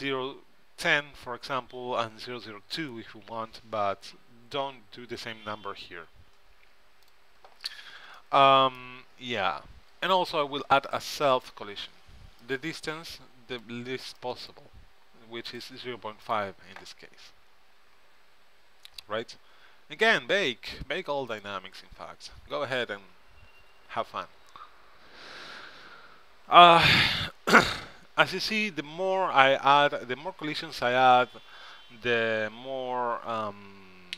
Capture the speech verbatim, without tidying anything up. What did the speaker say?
zero ten, for example, and zero zero two if you want, but don't do the same number here. Um, yeah, and also I will add a self collision. The distance, the least possible, which is zero point five in this case. Right? Again, bake, bake all dynamics, in fact. Go ahead and have fun. Uh, as you see, the more I add, the more collisions I add, the more um,